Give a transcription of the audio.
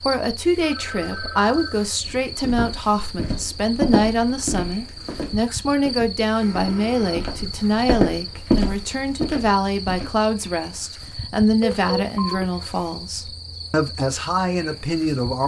For a 2-day trip, I would go straight to Mount Hoffman, spend the night on the summit, next morning go down by May Lake to Tenaya Lake, and return to the valley by Clouds Rest and the Nevada and Vernal Falls. I have as high an opinion of our